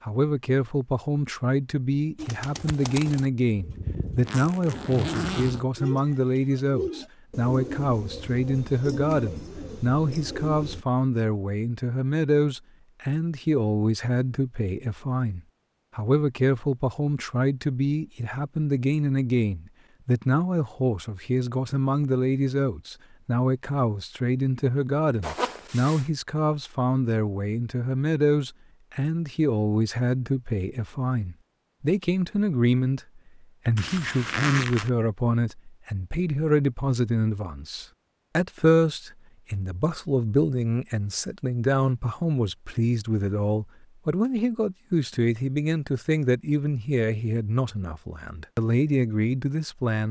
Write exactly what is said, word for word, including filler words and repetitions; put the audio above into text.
However careful Pahom tried to be, it happened again and again that now a horse he has got among the lady's oats, now a cow strayed into her garden, now his calves found their way into her meadows, and he always had to pay a fine. However careful Pahom tried to be, it happened again and again that now a horse of his got among the lady's oats, now a cow strayed into her garden, now his calves found their way into her meadows, and he always had to pay a fine. They came to an agreement, and he shook hands with her upon it, and paid her a deposit in advance. At first, in the bustle of building and settling down, Pahom was pleased with it all, but when he got used to it, he began to think that even here he had not enough land. The lady agreed to this plan,